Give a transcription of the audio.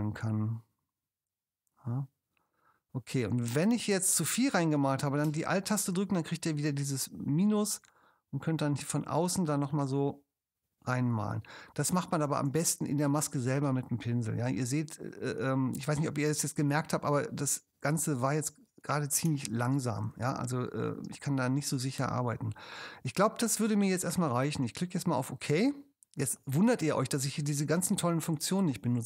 kann. Ja. Okay, und wenn ich jetzt zu viel reingemalt habe, dann die Alt-Taste drücken, dann kriegt ihr wieder dieses Minus und könnt dann von außen da nochmal so reinmalen. Das macht man aber am besten in der Maske selber mit dem Pinsel. Ja, ihr seht, ich weiß nicht, ob ihr es jetzt gemerkt habt, aber das Ganze war jetzt gerade ziemlich langsam. Ja, also ich kann da nicht so sicher arbeiten. Ich glaube, das würde mir jetzt erstmal reichen. Ich klicke jetzt mal auf OK. Jetzt wundert ihr euch, dass ich hier diese ganzen tollen Funktionen nicht benutze.